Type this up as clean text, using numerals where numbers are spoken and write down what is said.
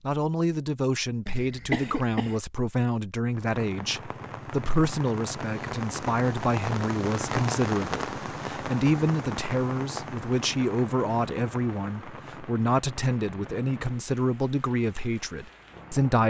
Not only the devotion paid to the crown was profound during that age, the personal respect inspired by Henry was considerable, and even the terrors with which he overawed everyone were not attended with any considerable degree of hatred.